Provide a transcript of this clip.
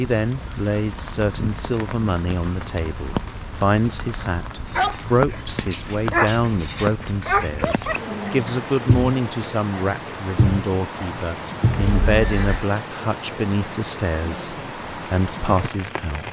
He then lays certain silver money on the table, finds his hat, gropes his way down the broken stairs, gives a good morning to some rat-ridden doorkeeper in bed in a black hutch beneath the stairs, and passes out.